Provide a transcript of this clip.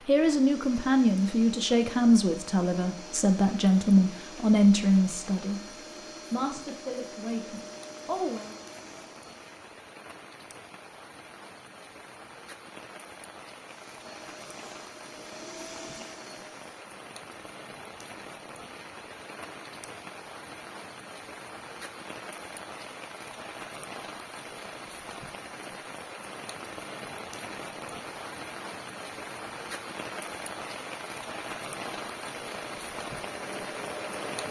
"Here is a new companion for you to shake hands with, Tulliver," said that gentleman on entering the study. "Master Philip Wakem." "Oh, well."